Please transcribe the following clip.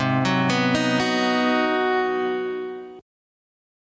(no speech)